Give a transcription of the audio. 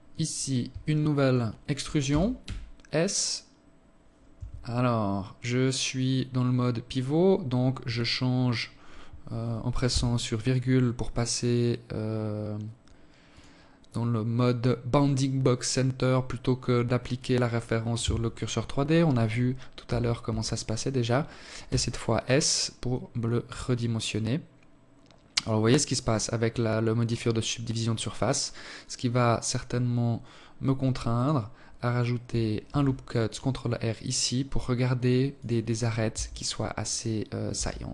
ici une nouvelle extrusion, S. Alors, je suis dans le mode pivot, donc je change en pressant sur virgule pour passer dans le mode Bounding Box Center plutôt que d'appliquer la référence sur le curseur 3D. On a vu tout à l'heure comment ça se passait déjà. Et cette fois S pour le redimensionner. Alors vous voyez ce qui se passe avec le modifieur de subdivision de surface, ce qui va certainement me contraindre à rajouter un loop cut CTRL R ici pour regarder des arêtes qui soient assez saillantes.